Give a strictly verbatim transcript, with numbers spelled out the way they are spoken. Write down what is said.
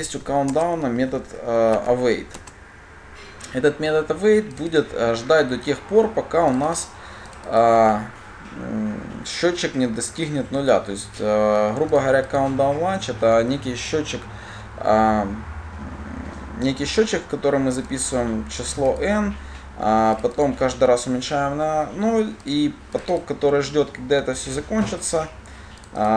Есть у countdown метод await. Этот метод await будет ждать до тех пор, пока у нас счетчик не достигнет нуля. То есть, грубо говоря, countdown launch это некий счетчик, некий счетчик, в котором мы записываем число n, потом каждый раз уменьшаем на ноль, и поток, который ждет, когда это все закончится,